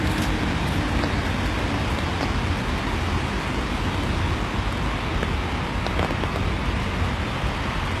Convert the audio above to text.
(no speech)